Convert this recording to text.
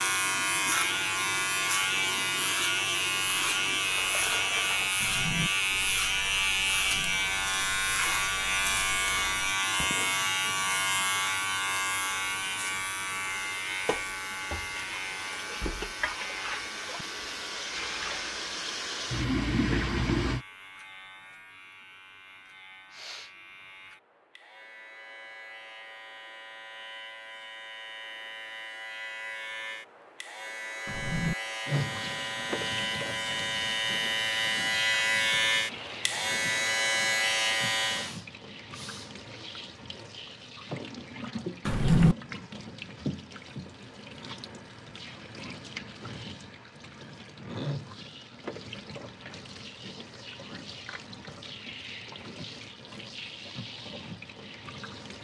(no speech)